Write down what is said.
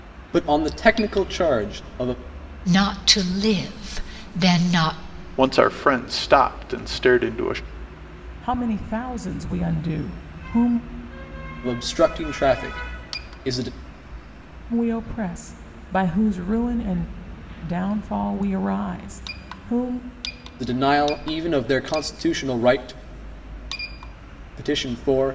But on the technical charge of a... Not to live, then not... Once our friend stopped and stared into a... How many thousands we undo? Whom... Obstructing traffic. Is it... We oppress, by whose ruin and downfall we arise. Whom... The denial even of their constitutional right to petition for...